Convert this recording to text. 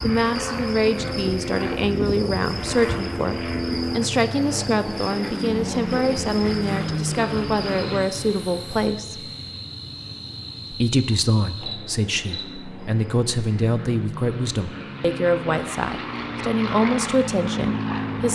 The mass of enraged bees darted angrily around, searching for it, and striking the scrub thorn began a temporary settling there to discover whether it were a suitable place. "Egypt is thine," said she, "and the gods have endowed thee with great wisdom." The figure of Whiteside, standing almost to attention, his